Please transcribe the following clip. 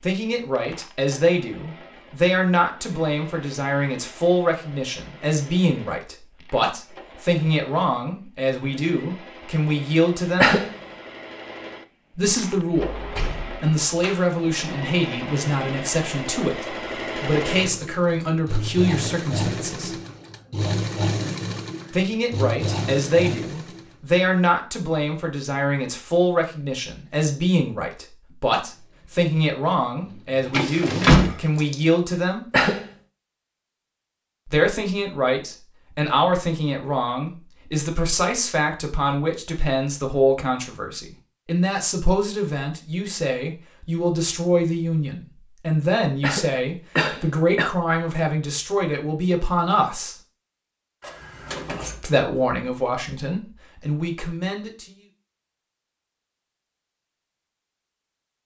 thinking it right, as they do, they are not to blame for desiring its full recognition as being right. But, thinking it wrong, as we do, can we yield to them? This is the rule, and the slave revolution in Haiti was not an exception to it, but a case occurring under peculiar circumstances. Thinking it right, as they do, they are not to blame for desiring its full recognition as being right. But, thinking it wrong, as we do, can we yield to them? Their thinking it right, and our thinking it wrong, is the precise fact upon which depends the whole controversy. In that supposed event, you say, you will destroy the Union. And then you say, the great crime of having destroyed it will be upon us. That warning of Washington, and we commend it to you.